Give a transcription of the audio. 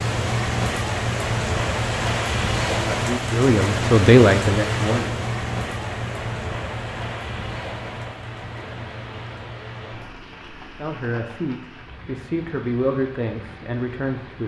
William till daylight the next morning. Found her at feet, received her bewildered thanks, and returned to